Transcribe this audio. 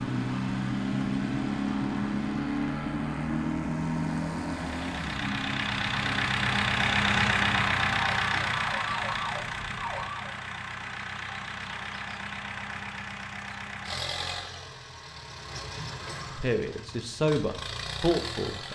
Period. So sober, thoughtful.